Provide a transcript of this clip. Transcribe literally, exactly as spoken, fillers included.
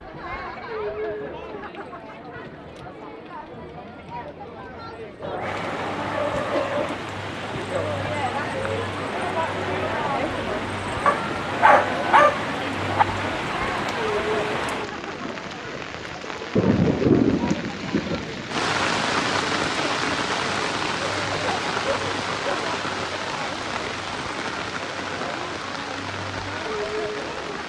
(no speech)